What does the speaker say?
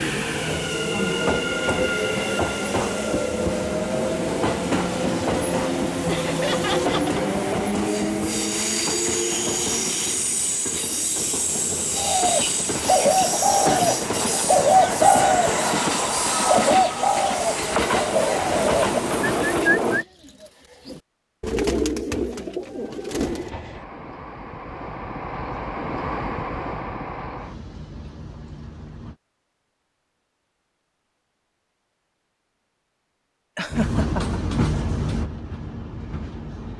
(no speech)